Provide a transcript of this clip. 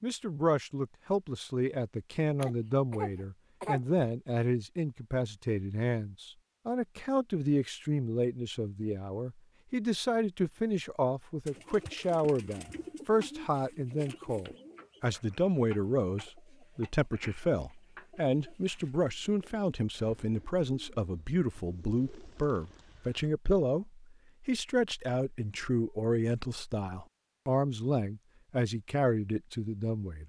Mr. Brush looked helplessly at the can on the dumbwaiter and then at his incapacitated hands. On account of the extreme lateness of the hour, he decided to finish off with a quick shower bath, first hot and then cold. As the dumbwaiter rose, the temperature fell, and Mr. Brush soon found himself in the presence of a beautiful blue bird. Fetching a pillow, he stretched out in true Oriental style, arm's length, as he carried it to the dumbwaiter.